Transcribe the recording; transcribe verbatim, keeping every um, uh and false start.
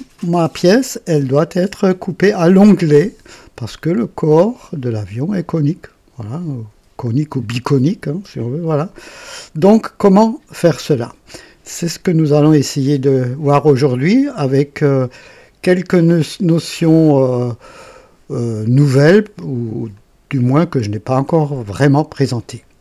Ma pièce, elle doit être coupée à l'onglet parce que le corps de l'avion est conique. Voilà, conique ou biconique, hein, si on veut. Voilà. Donc, comment faire cela? C'est ce que nous allons essayer de voir aujourd'hui avec euh, quelques no notions euh, euh, nouvelles, ou du moins que je n'ai pas encore vraiment présentées.